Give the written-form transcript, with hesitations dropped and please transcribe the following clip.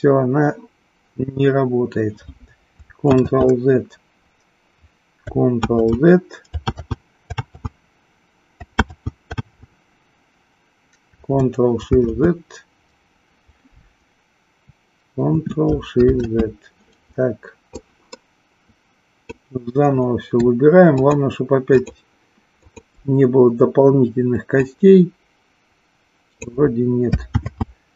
Все, она не работает. Ctrl-Z. Ctrl-Z. Ctrl-Shift-Z. Ctrl-Shift-Z. Так. Заново все выбираем. Главное, чтобы опять не было дополнительных костей. Вроде нет.